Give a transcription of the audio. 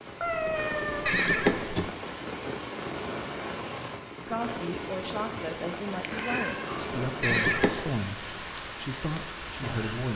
coffee, or chocolate as they might desire. She stepped over to the stone. She thought she heard a voice.